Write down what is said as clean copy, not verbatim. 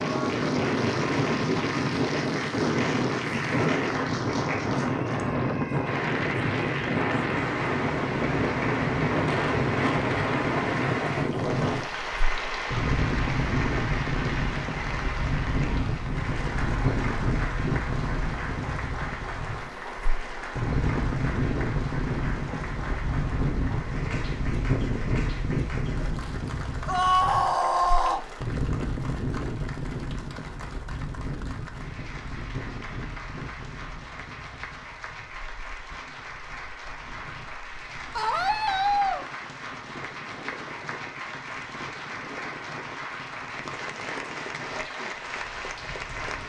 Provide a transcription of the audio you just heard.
(no speech)